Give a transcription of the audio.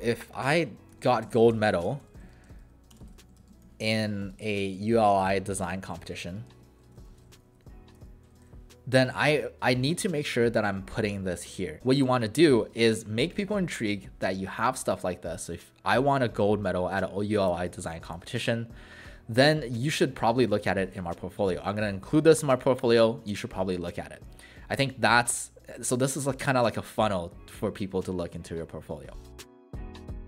if I got gold medal in a ULI design competition, then I need to make sure that I'm putting this here. What you want to do is make people intrigued that you have stuff like this. So if I want a gold medal at a ULI design competition, then you should probably look at it in my portfolio. I'm going to include this in my portfolio. You should probably look at it. I think so this is kind of like a funnel for people to look into your portfolio.